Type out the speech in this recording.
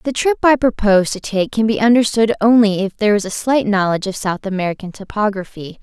The trip I propose to take can be understood only if there is a slight knowledge of South American topography.